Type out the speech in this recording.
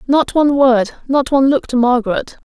Not one word, not one look to Margaret.